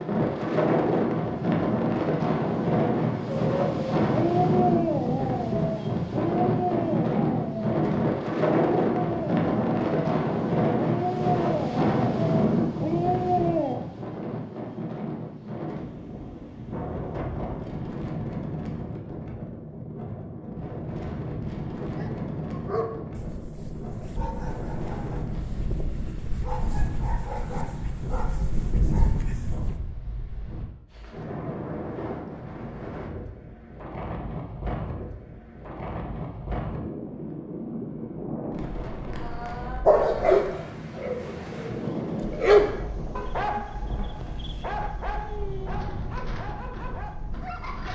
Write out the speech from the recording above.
(no speech)